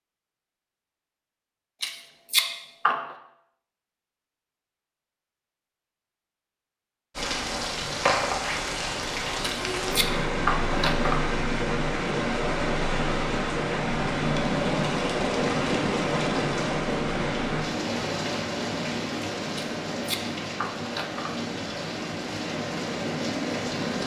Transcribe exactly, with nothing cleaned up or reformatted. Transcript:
(no speech)